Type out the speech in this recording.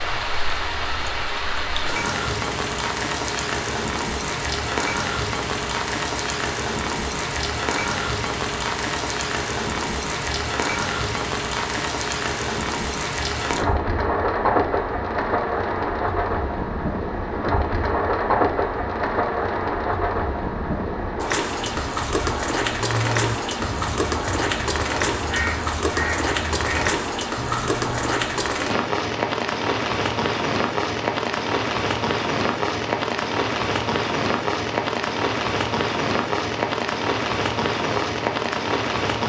(no speech)